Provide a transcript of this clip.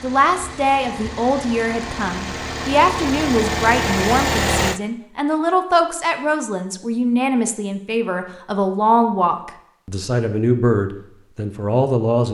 The last day of the old year had come. The afternoon was bright and warm for the season, and the little folks at Roselands were unanimously in favor of a long walk. The sight of a new bird, then for all the laws